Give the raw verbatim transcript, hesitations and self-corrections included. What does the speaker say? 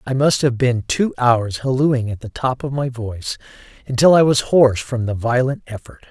I must have been two hours hallooing at the top of my voice until I was hoarse from the violent effort.